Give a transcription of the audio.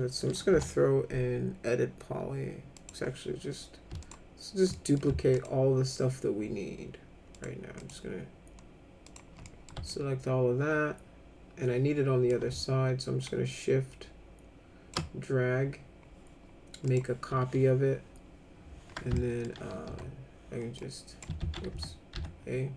So I'm just gonna throw in edit poly. It's actually let's just duplicate all the stuff that we need right now. I'm just gonna select all of that, and I need it on the other side, so I'm just gonna shift, drag, make a copy of it, and then I can just, oops, okay.